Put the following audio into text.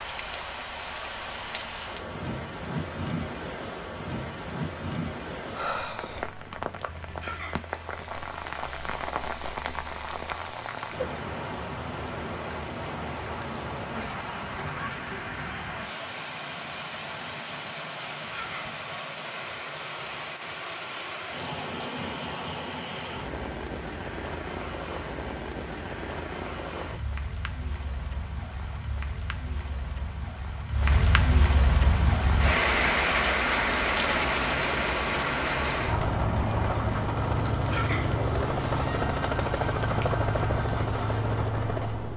(no speech)